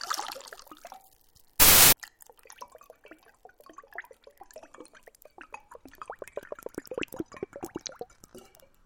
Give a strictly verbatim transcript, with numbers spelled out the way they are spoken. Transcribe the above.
(no speech)